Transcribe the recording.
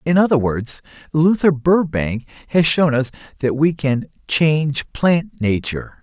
In other words, Luther Burbank has shown us that we can change plant nature.